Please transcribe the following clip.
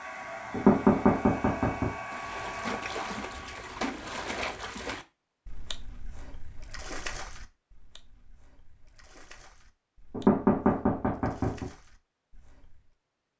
(no speech)